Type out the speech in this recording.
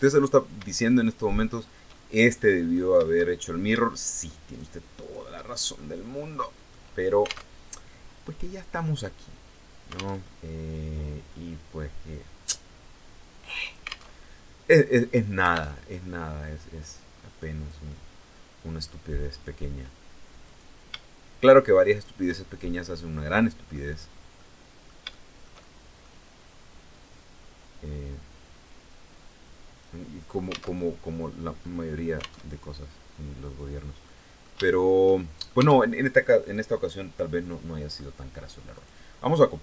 usted se lo está diciendo en estos momentos, debió haber hecho el mirror. Sí, tiene usted toda la razón del mundo. Pero, pues que ya estamos aquí, ¿no? Y pues que... Es nada, es apenas una estupidez pequeña. Claro que varias estupideces pequeñas hacen una gran estupidez. Como la mayoría de cosas en los gobiernos. Pero, pues no, en esta ocasión tal vez no haya sido tan craso el error. Vamos a copiar.